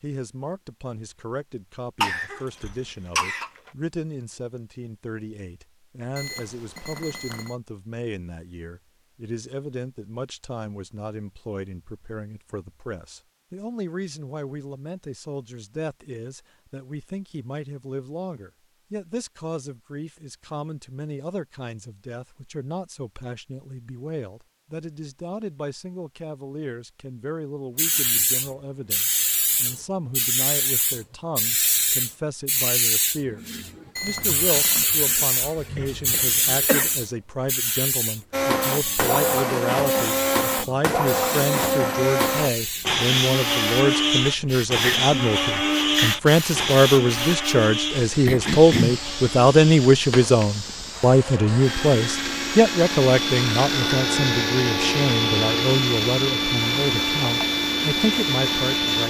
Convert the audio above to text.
He has marked upon his corrected copy of the first edition of it, written in 1738, and as it was published in the month of May in that year, it is evident that much time was not employed in preparing it for the press. The only reason why we lament a soldier's death is that we think he might have lived longer. Yet this cause of grief is common to many other kinds of death which are not so passionately bewailed. That it is doubted by single cavaliers can very little weaken the general evidence, and some who deny it with their tongues confess it by their fears. Mr. Wilkes, who upon all occasions has acted as a private gentleman with most polite liberality, applied to his friend Sir George Hay, then one of the Lords Commissioners of the Admiralty, and Francis Barber was discharged, as he has told me, without any wish of his own. Life at a new place, yet recollecting, not without some degree of shame, that I owe you a letter upon an old account, I think it my part to write